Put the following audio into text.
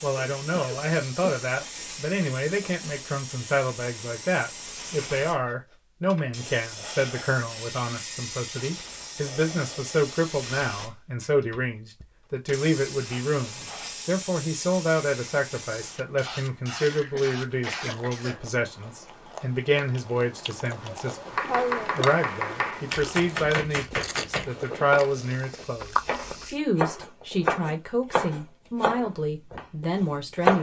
Well, I don't know. I hadn't thought of that. But anyway, they can't make trunks and saddlebags like that. If they are, no man can, said the colonel with honest simplicity. His business was so crippled now, and so deranged, that to leave it would be ruin. Therefore he sold out at a sacrifice that left him considerably reduced in worldly possessions, and began his voyage to San Francisco. Arrived there, he perceived by the newspapers that the trial was near its close. Confused, she tried coaxing, mildly, then more strenuously.